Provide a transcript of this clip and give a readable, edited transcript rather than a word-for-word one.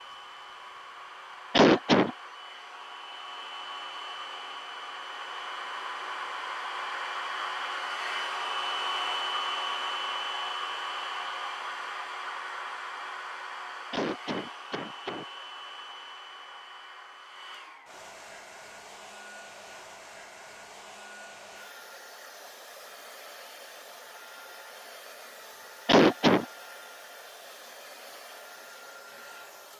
(no speech)